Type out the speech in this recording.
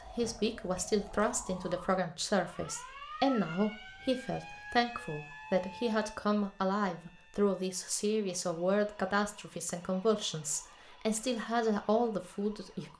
His beak was still thrust into the frog's surface, and now he felt thankful that he had come alive through this series of world catastrophes and convulsions, and still had all the food he